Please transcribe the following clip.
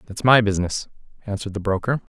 "That's my business," answered the broker.